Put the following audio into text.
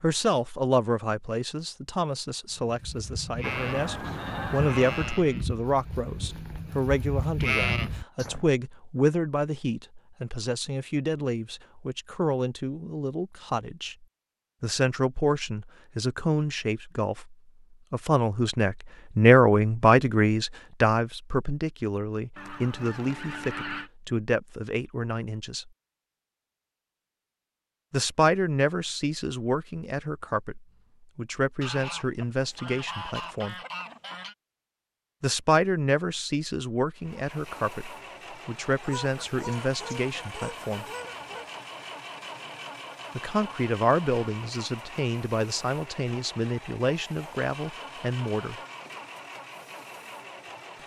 Herself a lover of high places, the Thomisus selects as the site of her nest one of the upper twigs of the rock rose, her regular hunting ground, a twig withered by the heat and possessing a few dead leaves which curl into a little cottage. The central portion is a cone-shaped gulf, a funnel whose neck, narrowing by degrees, dives perpendicularly into the leafy thicket to a depth of 8 or 9 inches. The spider never ceases working at her carpet, which represents her investigation platform. The spider never ceases working at her carpet, which represents her investigation platform. The concrete of our buildings is obtained by the simultaneous manipulation of gravel and mortar.